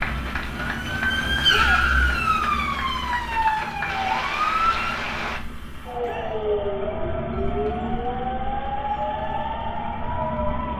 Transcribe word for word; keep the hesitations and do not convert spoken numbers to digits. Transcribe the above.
(no speech)